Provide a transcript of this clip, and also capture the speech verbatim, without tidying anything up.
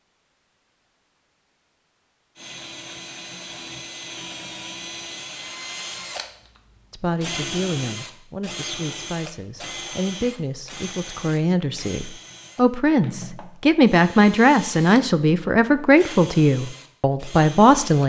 Spotted Bdellium, one of the sweet spices, and in bigness equal to coriander seed. "O Prince, give me back my dress, and I shall be forever grateful to you." By a Boston